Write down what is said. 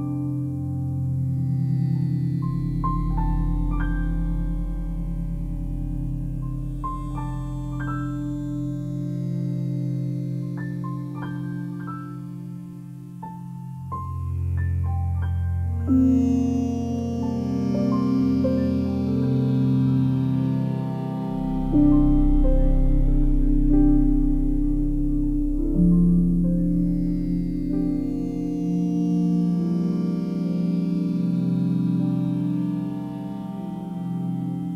(no speech)